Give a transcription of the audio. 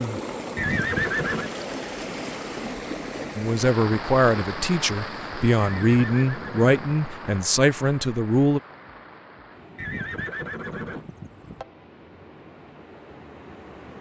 was ever required of a teacher beyond reading, writing, and ciphering to the rule of